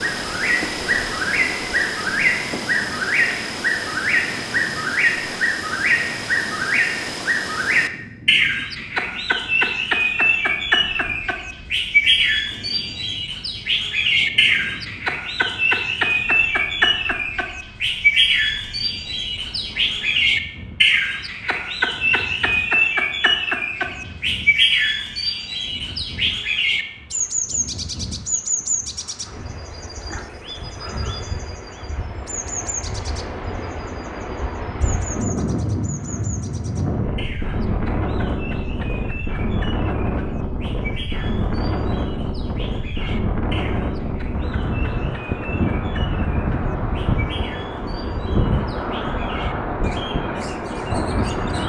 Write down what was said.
(no speech)